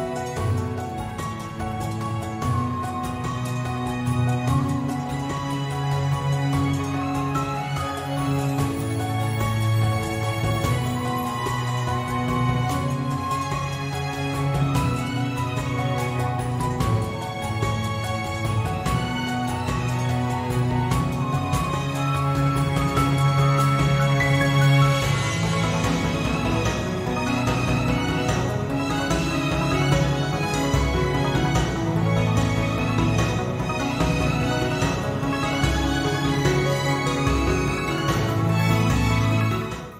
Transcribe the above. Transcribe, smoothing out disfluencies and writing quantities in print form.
(no speech)